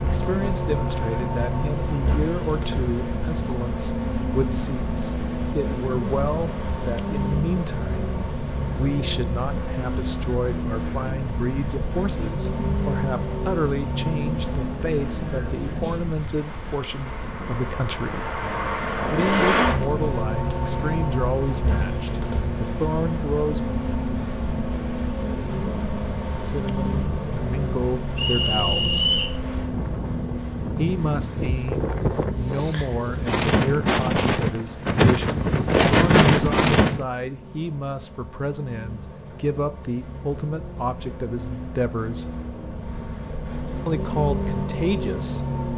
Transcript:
Experience demonstrated that in a year or two pestilence would cease. It were well that in the meantime we should not have destroyed our fine breeds of horses, or have utterly changed the face of the ornamented portion of the country. But in this mortal life extremes are always matched. The thorn grows cinnamon commingle their boughs. He must aim no more at the mere object of his ambition. On his own side he must for present ends give up the ultimate object of his endeavours. Only called contagious